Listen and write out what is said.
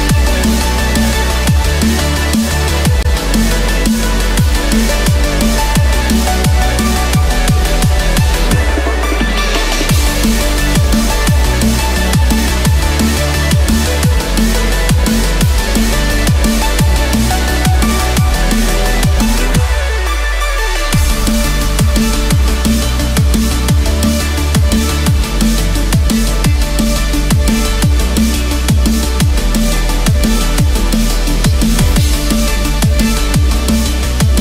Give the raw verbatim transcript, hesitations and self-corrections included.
(no speech)